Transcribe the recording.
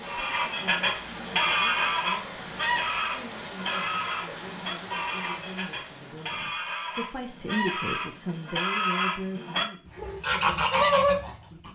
Suffice to indicate that some very rare bird might